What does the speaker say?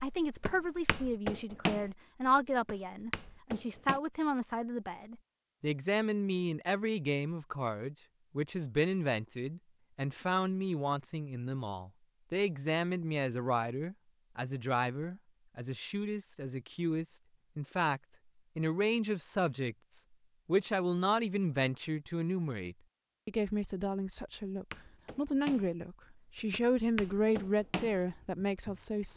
"I think it's perfectly sweet of you," she declared, "and I'll get up again." And she sat with him on the side of the bed. They examined me in every game of cards which has been invented, and found me wanting in them all. They examined me as a rider, as a driver, as a shootist, as a cueist, in fact, in a range of subjects which I will not even venture to enumerate. She gave Mr. Darling such a look, not an angry look. She showed him the great red tear that makes us so